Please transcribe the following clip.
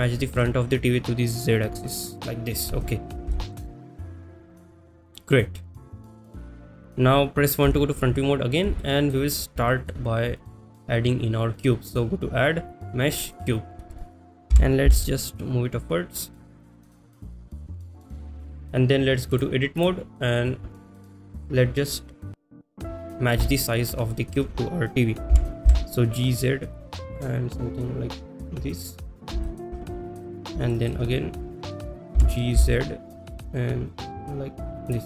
Match the front of the TV to the z-axis like this. Okay, great. Now press 1 to go to front view mode again, and we will start by adding in our cube. So go to add mesh cube, and let's just move it upwards, and then let's go to edit mode, and let's just match the size of the cube to our TV. So GZ and something like this, and then again GZ and like this.